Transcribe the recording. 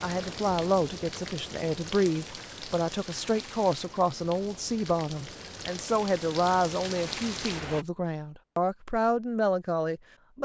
I had to fly low to get sufficient air to breathe, but I took a straight course across an old sea bottom, and so had to rise only a few feet above the ground. Dark, proud, and melancholy, but